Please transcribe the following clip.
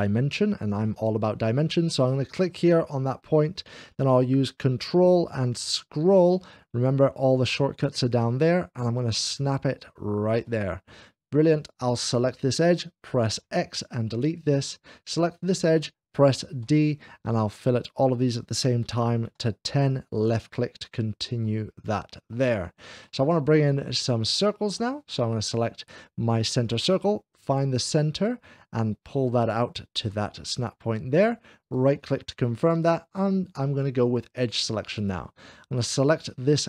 dimension, and I'm all about dimensions. So I'm going to click here on that point. Then I'll use Control and scroll. Remember, all the shortcuts are down there, and I'm going to snap it right there. Brilliant. I'll select this edge, press X and delete this. Select this edge, press D, and I'll fillet all of these at the same time to 10, left click to continue that there. So I want to bring in some circles now. So I'm going to select my center circle, find the center and pull that out to that snap point there. Right click to confirm that, and I'm going to go with edge selection now. I'm going to select this